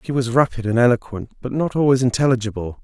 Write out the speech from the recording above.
He was rapid and eloquent, but not always intelligible.